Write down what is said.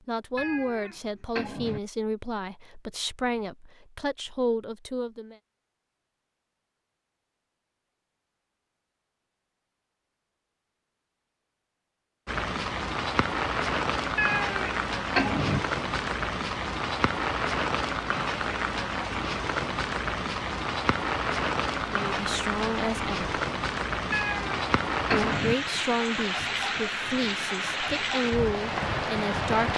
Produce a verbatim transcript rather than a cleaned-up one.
Not one word said Polyphemus in reply, but sprang up, clutched hold of two of the men. Strong as ever. They were great strong beasts, with fleeces thick and woolly, and as dark